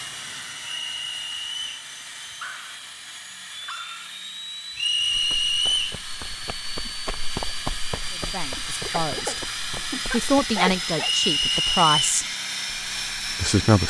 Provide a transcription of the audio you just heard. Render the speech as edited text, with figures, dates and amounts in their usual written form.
The bank was closed. We thought the anecdote cheap at the price. This is now the